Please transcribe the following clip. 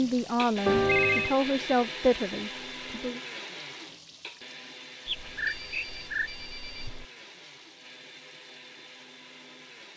the honor, she told herself bitterly.